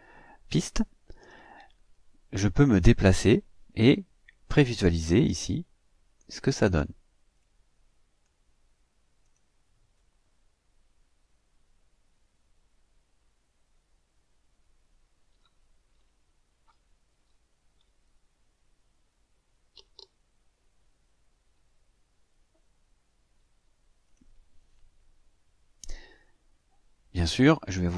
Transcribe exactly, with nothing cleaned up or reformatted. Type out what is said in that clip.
piste, je peux me déplacer et prévisualiser ici ce que ça donne. Bien sûr, je vais vous